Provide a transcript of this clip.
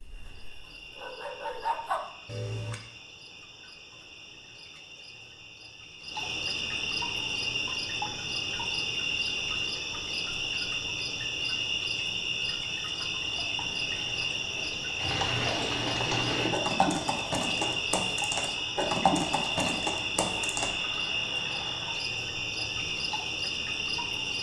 (no speech)